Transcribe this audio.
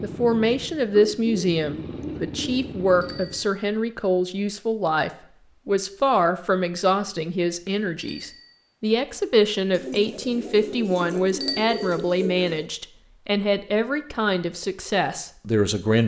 The formation of this museum, the chief work of Sir Henry Cole's useful life, was far from exhausting his energies. The exhibition of 1851 was admirably managed and had every kind of success. There is a grand